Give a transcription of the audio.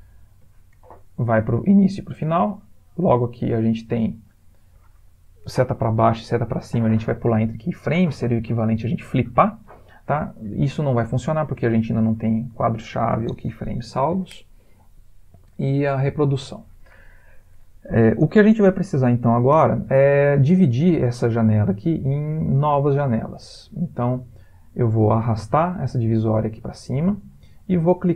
vai para o início e para o final. Logo aqui a gente tem seta para baixo e seta para cima, a gente vai pular entre keyframes, seria o equivalente a gente flipar. Tá? Isso não vai funcionar porque a gente ainda não tem quadro-chave ou keyframes salvos. E a reprodução. O que a gente vai precisar então agora é dividir essa janela aqui em novas janelas. Então eu vou arrastar essa divisória aqui para cima e vou clicar